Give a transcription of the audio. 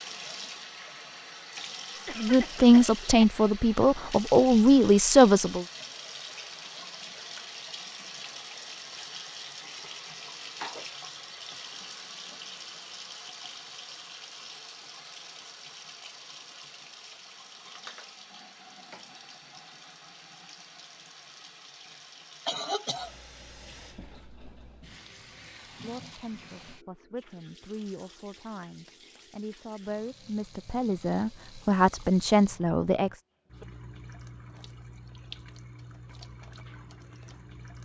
Good things obtained for the people of all really serviceable. Lord Cantrip was with him 3 or 4 times, and he saw both Mr. Palliser, who had been Chancellor of the